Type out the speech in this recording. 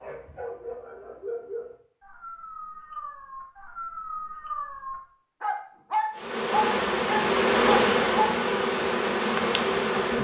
(no speech)